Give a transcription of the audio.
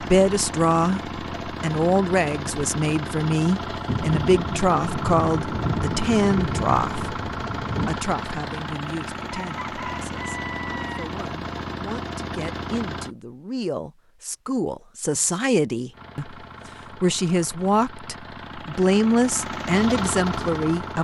bed of straw and old rags was made for me in a big trough called the tan trough, a trough having been used for tanning purposes. For one, want to get into the real school society where she has walked blameless and exemplary